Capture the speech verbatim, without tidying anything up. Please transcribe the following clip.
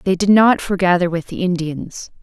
They did not foregather with the Indians.